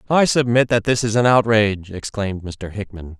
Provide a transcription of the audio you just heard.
"I submit that this is an outrage," exclaimed Mr. Hickman.